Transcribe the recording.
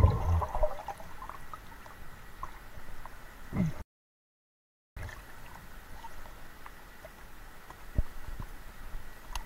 (no speech)